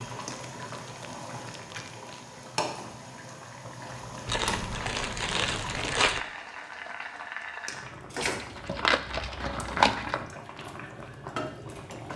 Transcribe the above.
(no speech)